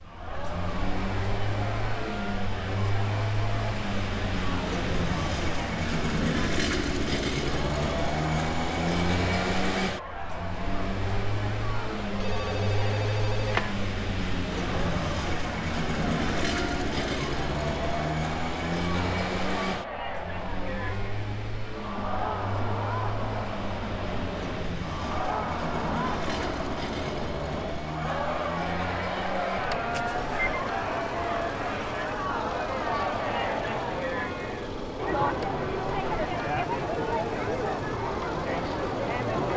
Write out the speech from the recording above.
(no speech)